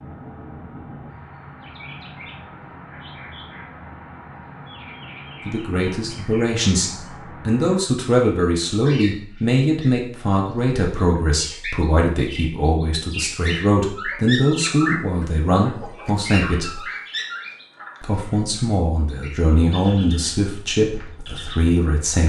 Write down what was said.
The greatest operations, and those who travel very slowly may yet make far greater progress, provided they keep always to the straight road, than those who, while they run, forsake it. Off once more on their journey home in the swift ship with the 3 red sails.